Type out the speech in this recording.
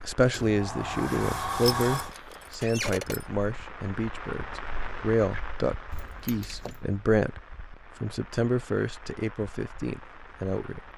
especially as the shooter of plover, sandpiper, marsh, and beach birds, rail, duck, geese, and brant from September 1st to April 15th and outward.